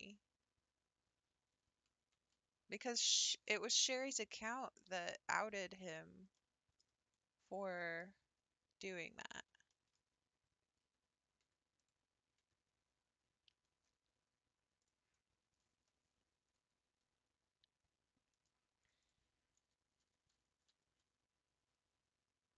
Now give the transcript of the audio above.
Because it was Sherry's account that outed him for doing that.